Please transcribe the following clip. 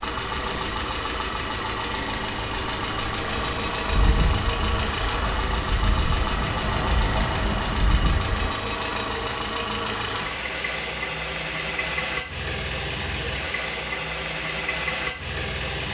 (no speech)